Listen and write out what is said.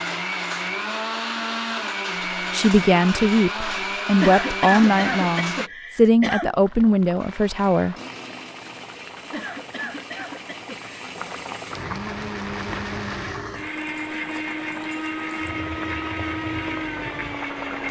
She began to weep, and wept all night long, sitting at the open window of her tower.